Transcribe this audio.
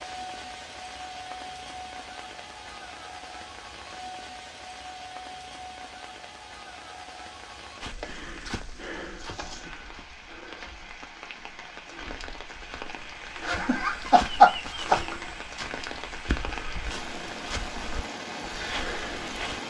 (no speech)